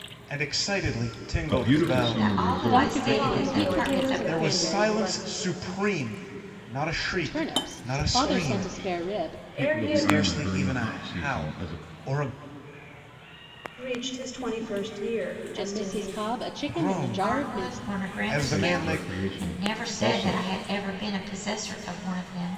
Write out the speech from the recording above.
and excitedly tingled the bell. There was silence supreme. Not a shriek, not a scream, scarcely even a howl, or a... Reached his 21st year. Just Mrs. Cobb, a chicken and a jar of meat. As the man that never said that I had ever been a possessor of one of them.